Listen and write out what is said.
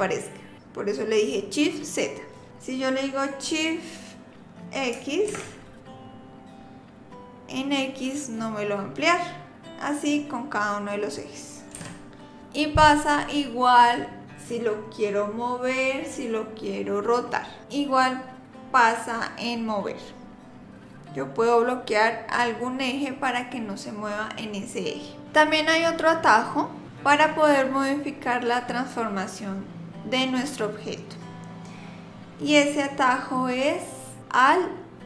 parezca. Por eso le dije Shift Z. Si yo le digo Shift X, en X no me lo va a ampliar. Así con cada uno de los ejes. Y pasa igual si lo quiero mover, si lo quiero rotar. Igual pasa en mover. Yo puedo bloquear algún eje para que no se mueva en ese eje. También hay otro atajo para poder modificar la transformación de nuestro objeto. Y ese atajo es Alt